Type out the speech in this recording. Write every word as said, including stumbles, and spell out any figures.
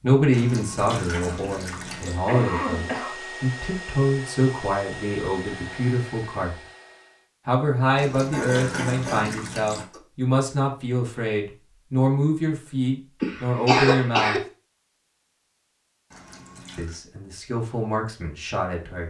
Nobody even saw the real boy in all of the place. He tiptoed so quietly over the beautiful carpet. However high above the earth you might find yourself, you must not feel afraid, nor move your feet, nor open your mouth. And the skillful marksman shot at target.